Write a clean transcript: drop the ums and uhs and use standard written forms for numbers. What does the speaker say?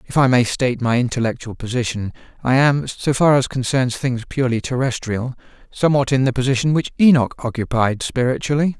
If I may state my intellectual position, I am, so far as concerns things purely terrestrial, somewhat in the position which Enoch occupied spiritually.